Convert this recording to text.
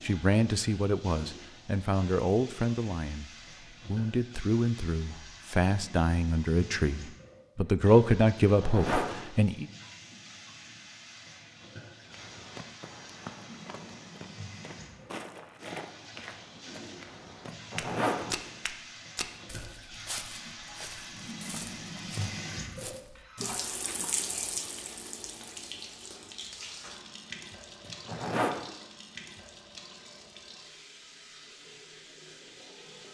She ran to see what it was, and found her old friend the lion, wounded through and through, fast dying under a tree. But the girl could not give up hope, and